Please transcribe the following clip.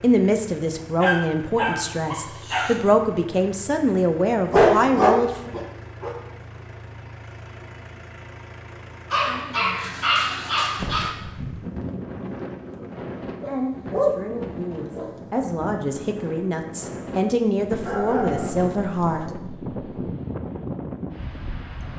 In the midst of this growing and important stress, the broker became suddenly aware of a high roll of beads, as large as hickory nuts, pending near the floor with a silver heart.